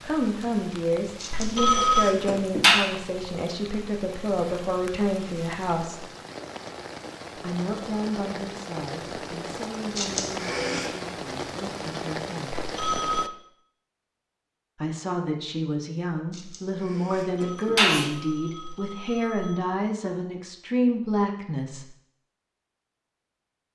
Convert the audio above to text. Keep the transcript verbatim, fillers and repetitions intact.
Come, come, dearest, and Missus Carey joined in the conversation as she picked up a pillow before returning to the house. I knelt down by her side and sitting down. I saw that she was young, little more than a girl indeed, with hair and eyes of an extreme blackness.